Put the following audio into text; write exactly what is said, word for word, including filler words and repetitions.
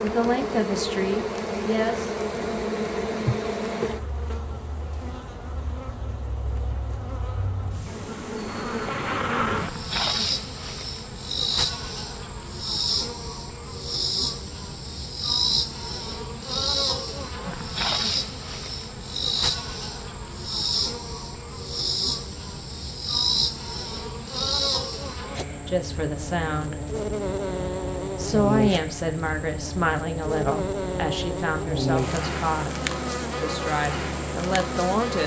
The length of the street, yes. Just for the sound. So I am, said Margaret, smiling a little, as she found herself thus caught astride and left the wanted.